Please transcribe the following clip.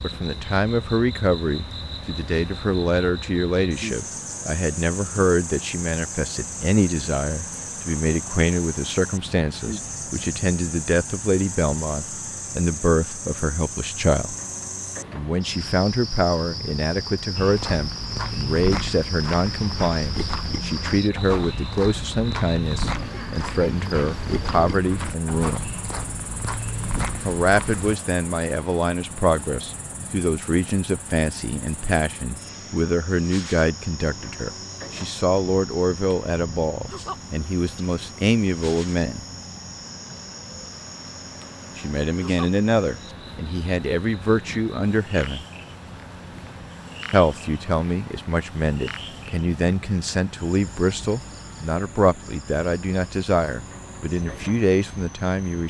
But from the time of her recovery to the date of her letter to your ladyship, I had never heard that she manifested any desire to be made acquainted with the circumstances which attended the death of Lady Belmont and the birth of her helpless child. And when she found her power inadequate to her attempt, enraged at her non-compliance, she treated her with the grossest unkindness and threatened her with poverty and ruin. How rapid was then my Evelina's progress through those regions of fancy and passion whither her new guide conducted her. She saw Lord Orville at a ball, and he was the most amiable of men. She met him again in another, and he had every virtue under heaven. Health, you tell me, is much mended. Can you then consent to leave Bristol? Not abruptly, that I do not desire, but in a few days from the time you